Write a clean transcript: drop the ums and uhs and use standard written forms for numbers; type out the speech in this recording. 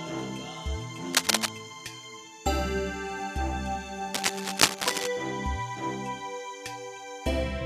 (no speech)